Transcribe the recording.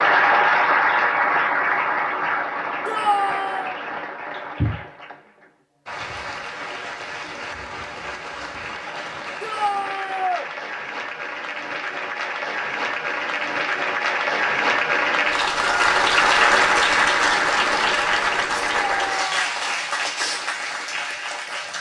(no speech)